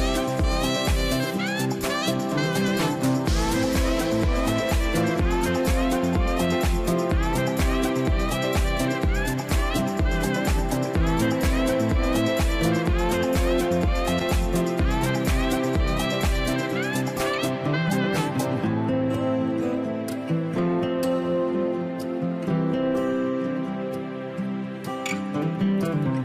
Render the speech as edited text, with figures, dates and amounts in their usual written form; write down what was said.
(no speech)